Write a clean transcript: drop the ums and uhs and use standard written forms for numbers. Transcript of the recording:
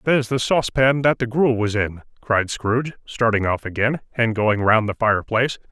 "There's the saucepan that the gruel was in," cried Scrooge, starting off again, and going round the fireplace.